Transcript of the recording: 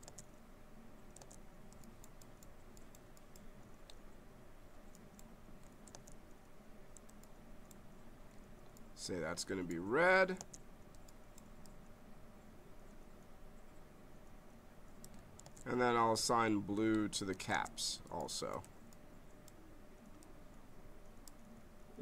Say that's going to be red. And then I'll assign blue to the caps also.